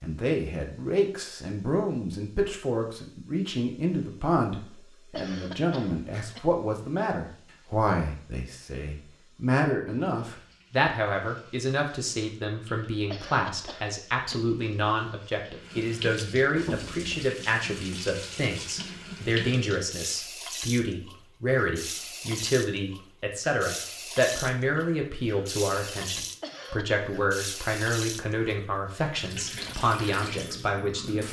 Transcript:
and they had rakes and brooms and pitchforks reaching into the pond, and the gentleman asked what was the matter. Why, they say, matter enough. That, however, is enough to save them from being classed as absolutely non-objective. It is those very appreciative attributes of things, their dangerousness, beauty, rarity, utility, etc., that primarily appeal to our attention. Project words primarily connoting our affections upon the objects by which the